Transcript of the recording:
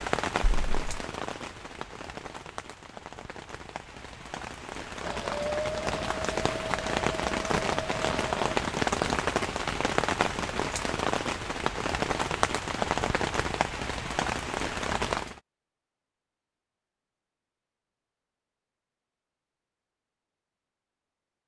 (no speech)